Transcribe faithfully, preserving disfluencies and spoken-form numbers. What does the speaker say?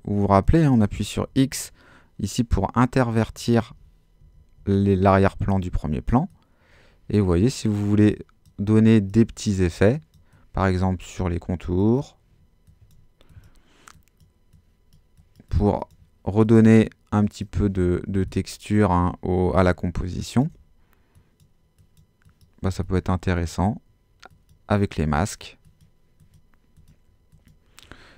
vous vous rappelez, hein, on appuie sur X ici pour intervertir l'arrière-plan du premier plan. Et vous voyez, si vous voulez donner des petits effets, par exemple sur les contours, pour redonner un petit peu de, de texture hein, au, à la composition, bah, ça peut être intéressant avec les masques.